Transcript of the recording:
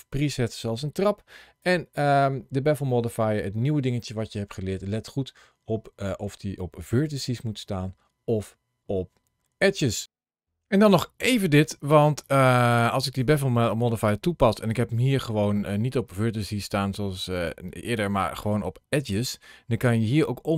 presets zoals een trap. En de bevel modifier, het nieuwe dingetje wat je hebt geleerd. Let goed op of die op vertices moet staan of op edges. En dan nog even dit, want als ik die bevel modifier toepas en ik heb hem hier gewoon niet op vertices staan zoals eerder, maar gewoon op edges, dan kan je hier ook